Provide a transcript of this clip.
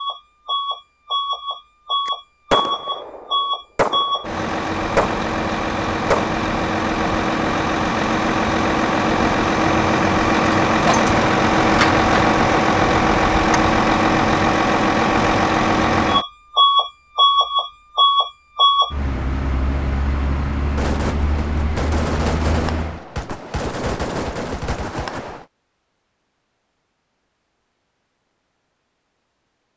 (no speech)